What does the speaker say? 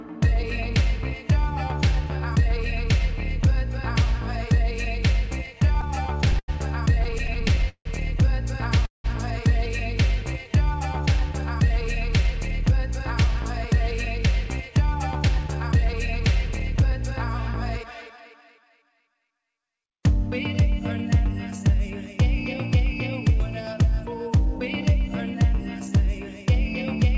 (no speech)